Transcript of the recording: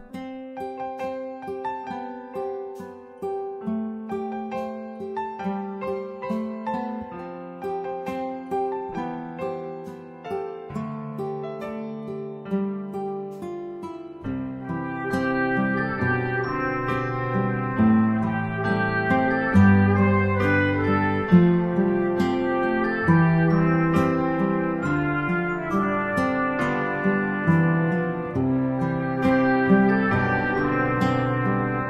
(no speech)